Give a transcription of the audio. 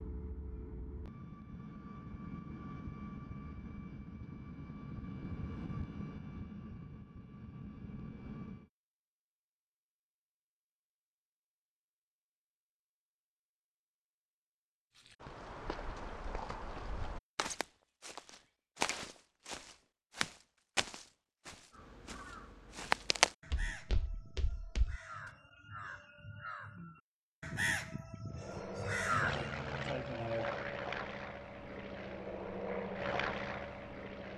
(no speech)